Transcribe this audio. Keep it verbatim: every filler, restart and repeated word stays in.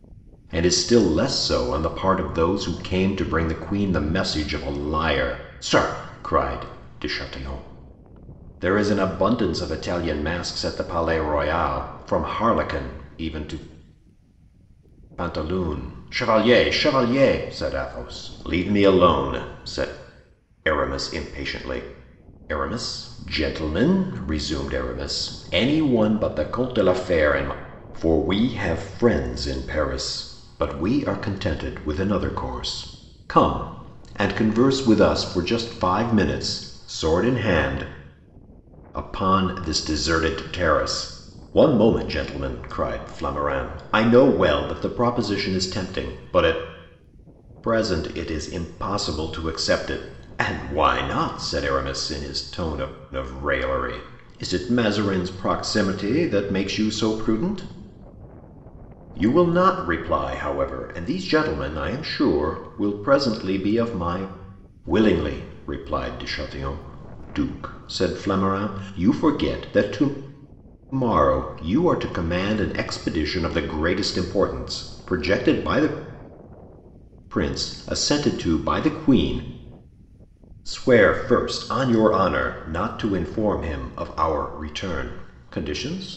and is still less so on the part of those who came to bring the queen the message of a liar." "Sir," cried De Chatillon, "there is an abundance of Italian masks at the Palais Royal, from harlequin even to pantaloon." "Chevalier, Chevalier!" said Athos. "Leave me alone," said Aramis impatiently. "Aramis, gentlemen," resumed Aramis, "any one but the Comte de la Fère and my... for we have friends in Paris, but we are contented with another course. Come and converse with us for just five minutes, sword in hand, upon this deserted terrace." "One moment, gentlemen," cried Flamarens. "I know well that the proposition is tempting, but at present it is impossible to accept it." "And why not?" said Aramis in his tone of, of raillery. "Is it Mazarin's proximity that makes you so prudent?" "You will not reply, however, and these gentlemen, I am sure, will presently be of my..." "Willingly," replied De Chatillon. "Duke," said Flamarens, "you forget that tomorrow you are to command an expedition of the greatest importance, projected by the prince, assented to by the queen. Swear first, on your honor, not to inform him of our return." "Conditions?"